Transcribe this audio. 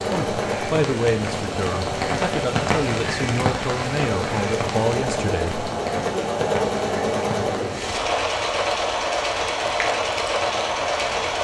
By the way, Mr. Durham, I forgot to tell you that Signor Tolomeo called at the ball yesterday.